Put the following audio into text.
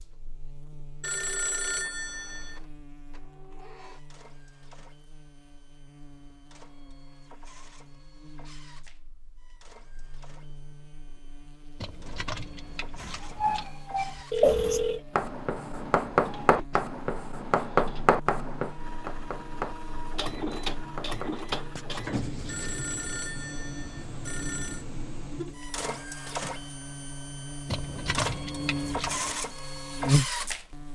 (no speech)